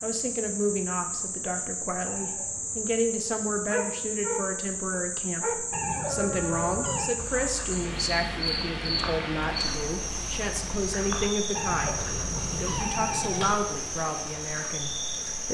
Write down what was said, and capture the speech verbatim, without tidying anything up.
I was thinking of moving off, said the doctor quietly, and getting to somewhere better suited for a temporary camp. Something wrong? Said Chris, doing exactly what he had been told not to do. Shan't suppose anything of the kind. Don't you talk so loudly, growled the American.